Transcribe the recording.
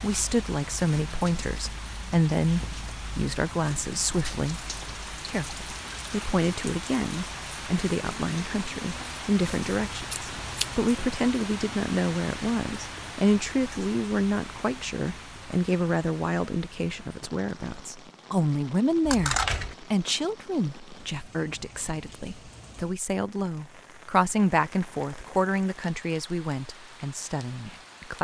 We stood like so many pointers, and then used our glasses swiftly, carefully. We pointed to it again, and to the outlying country, in different directions. But we pretended we did not know where it was, and in truth we were not quite sure, and gave a rather wild indication of its whereabouts. "Only women there, and children," Jeff urged excitedly, though we sailed low, crossing back and forth, quartering the country as we went, and studying it.